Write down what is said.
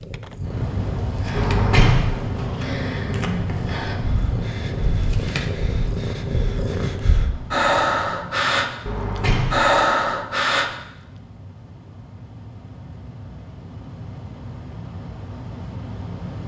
(no speech)